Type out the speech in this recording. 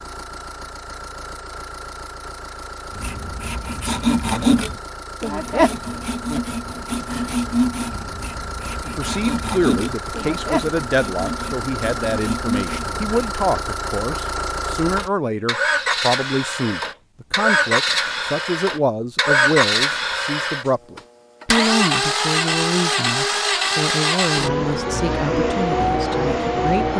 He perceived clearly that the case was at a deadlock, so he had that information. He would talk, of course, sooner or later, probably soon. The conflict, such as it was, of wills, ceased abruptly. Too long before you were reasonable. For a warrior must seek opportunities to make a great